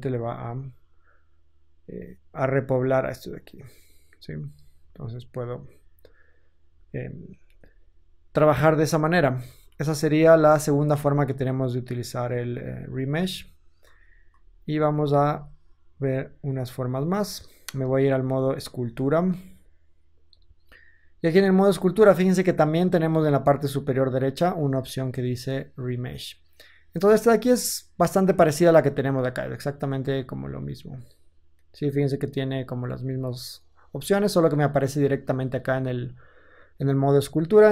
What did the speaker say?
le va a repoblar a esto de aquí, ¿sí? Entonces puedo trabajar de esa manera. Esa sería la segunda forma que tenemos de utilizar el remesh. Y vamos a ver unas formas más. Me voy a ir al modo escultura. Y aquí en el modo escultura, fíjense que también tenemos en la parte superior derecha una opción que dice remesh. Entonces esta de aquí es bastante parecida a la que tenemos acá, es exactamente como lo mismo. Sí, fíjense que tiene como las mismas opciones, solo que me aparece directamente acá en el modo escultura.